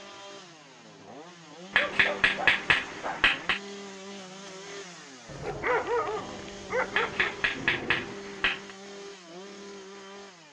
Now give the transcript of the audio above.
(no speech)